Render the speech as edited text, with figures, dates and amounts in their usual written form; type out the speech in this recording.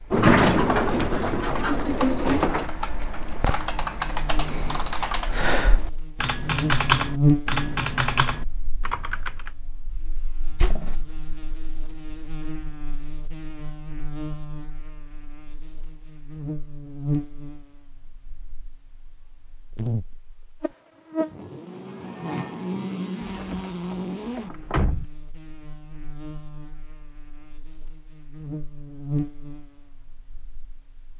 (no speech)